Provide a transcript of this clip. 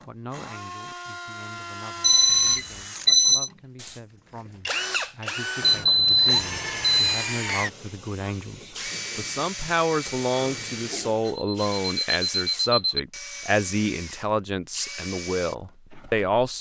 But no angel is the end of another, and again such love can be severed from him, as is the case with the demons, who have no love for the good angels. But some powers belong to the soul alone as their subject, as the intelligence and the will. They also